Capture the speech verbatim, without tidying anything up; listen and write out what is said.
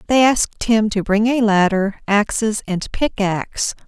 They asked him to bring a ladder, axes, and pickaxe